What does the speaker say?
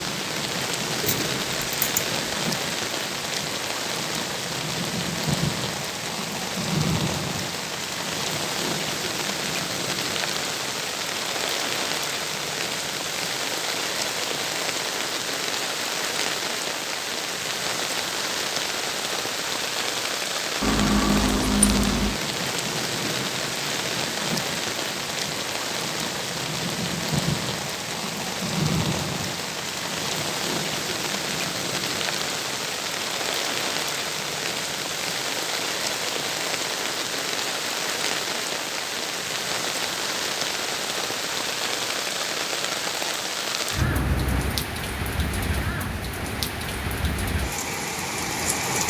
(no speech)